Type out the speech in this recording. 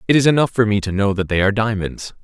It is enough for me to know that they are diamonds.